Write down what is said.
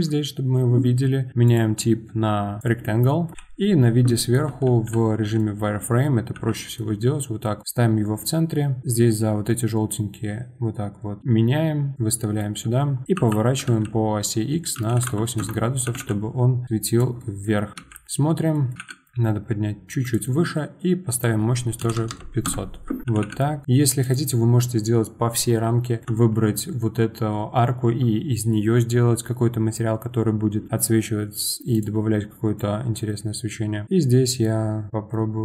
Здесь, чтобы мы его видели, меняем тип на Rectangle. И на виде сверху в режиме Wireframe это проще всего сделать вот так. Ставим его в центре. Здесь за вот эти желтенькие вот так вот меняем, выставляем сюда и поворачиваем по оси X на 180 градусов, чтобы он светил вверх. Смотрим. Надо поднять чуть-чуть выше и поставим мощность тоже 500. Вот так. Если хотите, вы можете сделать по всей рамке, выбрать вот эту арку и из нее сделать какой-то материал, который будет отсвечивать и добавлять какое-то интересное освещение. И здесь я попробую